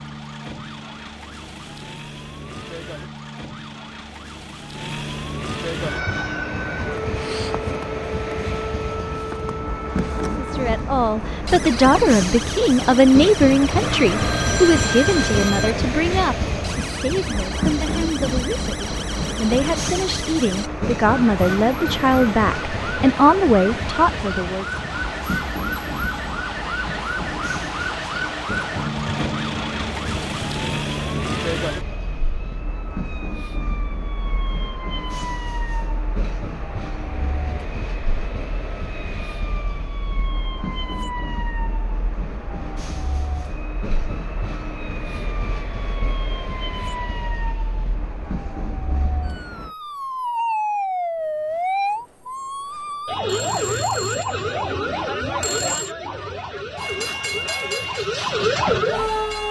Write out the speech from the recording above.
At all, but the daughter of the king of a neighboring country, who was given to your mother to bring up, to save her from the hands of a wizard. When they had finished eating, the godmother led the child back, and on the way taught her the words.